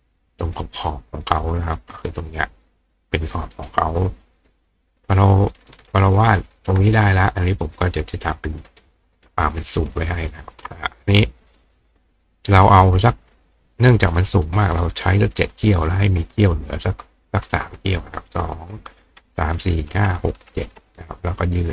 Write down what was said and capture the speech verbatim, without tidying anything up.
ตรงขอบขอบของเขานะครับคือตรงเนี้ยเป็นขอบของเขาพอเราพอเราวาดตรงนี้ได้แล้วอันนี้ผมก็จะจะทำเป็นปากเป็นสูงไว้ให้นะครับนี้เราเอาสักเนื่องจากมันสูงมากเราใช้รถเจ็ดเกี้ยวแล้วให้มีเกี้ยวเหลือสักสักสามเกี้ยวนะครับสองสามสี่ห้าหกเจ็ดนะครับแล้วก็ยืด